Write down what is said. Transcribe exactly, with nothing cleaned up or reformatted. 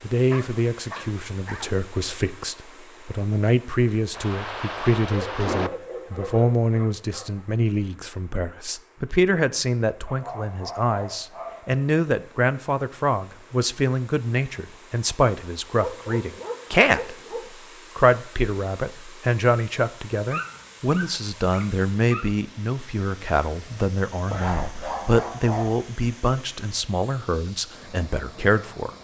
The day for the execution of the Turk was fixed, but on the night previous to it he quitted his prison, and before morning was distant many leagues from Paris. But Peter had seen that twinkle in his eyes, and knew that Grandfather Frog was feeling good-natured in spite of his gruff greeting. "Can't!" cried Peter Rabbit and Johnny Chuck together. "When this is done there may be no fewer cattle than there are now, but they will be bunched in smaller herds and better cared for.